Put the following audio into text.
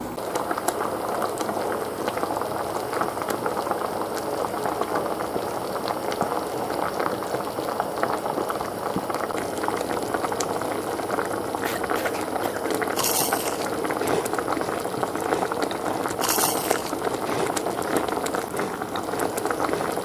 (no speech)